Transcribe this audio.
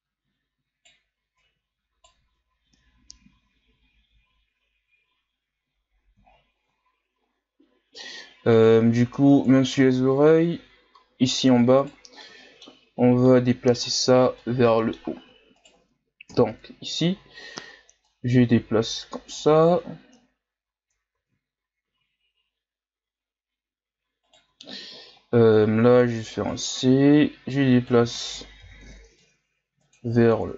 Du coup, même sur les oreilles, ici en bas, on va déplacer ça vers le haut. Donc ici, je déplace comme ça. Là, je vais faire un C, je déplace vers le